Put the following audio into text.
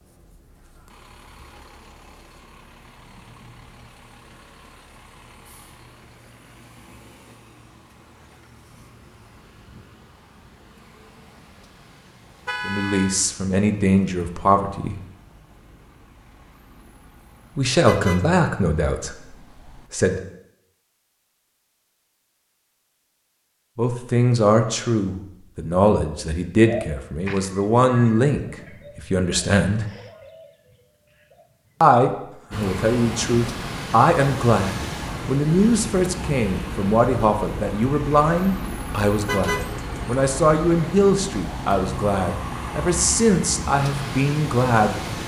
Release from any danger of poverty. "We shall come back, no doubt," said. Both things are true. The knowledge that he did care for me was the one link, if you understand. I will tell you the truth, I am glad. When the news first came from Wadi Halfa that you were blind, I was glad. When I saw you in Hill Street, I was glad. Ever since, I have been glad.